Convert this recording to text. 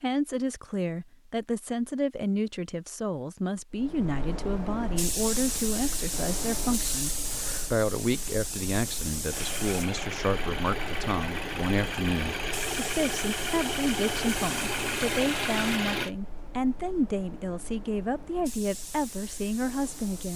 Hence it is clear that the sensitive and nutritive souls must be united to a body in order to exercise their functions. About a week after the accident at the school, Mr. Sharper marked the time one afternoon. He fished in every ditch and pond, but they found nothing. And then Dame Ilse gave up the idea of ever seeing her husband again.